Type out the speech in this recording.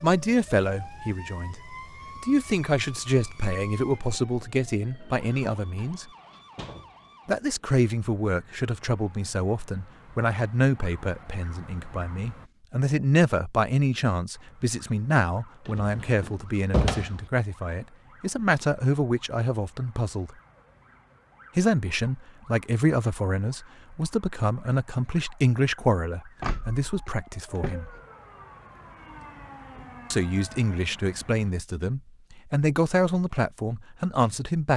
"My dear fellow," he rejoined, "do you think I should suggest paying if it were possible to get in by any other means? That this craving for work should have troubled me so often when I had no paper, pens and ink by me, and that it never by any chance visits me now when I am careful to be in a position to gratify it, is a matter over which I have often puzzled." His ambition, like every other foreigner's, was to become an accomplished English quarreller, and this was practice for him. He also used English to explain this to them, and they got out on the platform and answered him back.